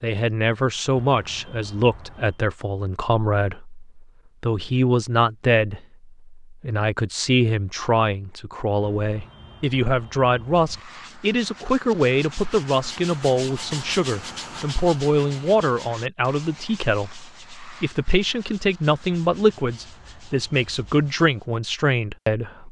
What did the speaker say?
They had never so much as looked at their fallen comrade, though he was not dead, and I could see him trying to crawl away. If you have dried rusk, it is a quicker way to put the rusk in a bowl with some sugar and pour boiling water on it out of the tea kettle. If the patient can take nothing but liquids, this makes a good drink when strained.